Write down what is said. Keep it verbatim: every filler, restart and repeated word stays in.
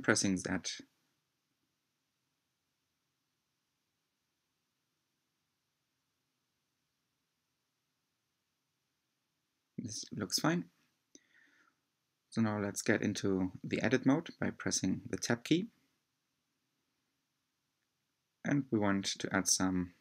pressing Z. This looks fine. So now let's get into the edit mode by pressing the Tab key. And we want to add some